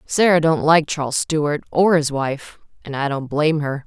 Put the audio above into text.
Sarah don't like Charles Stewart or his wife, and I don't blame her.